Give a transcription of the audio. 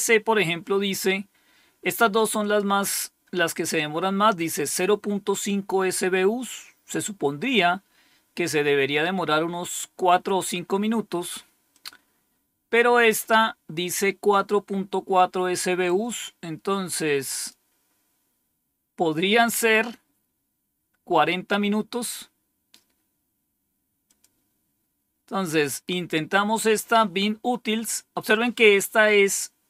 C, por ejemplo, dice, estas dos son las que se demoran más, dice 0.5 SBUs, se supondría que se debería demorar unos 4 o 5 minutos, pero esta dice 4.4 SBUs, entonces podrían ser 40 minutos. Entonces intentamos esta bin utils. Observen que esta es